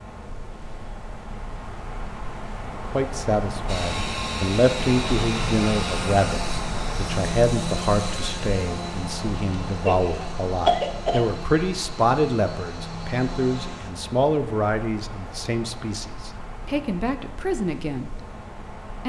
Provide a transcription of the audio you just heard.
Quite satisfied, and left him to his dinner of rabbits, which I hadn't the heart to stay and see him devour alive. There were pretty spotted leopards, panthers, and smaller varieties of the same species. Taken back to prison again.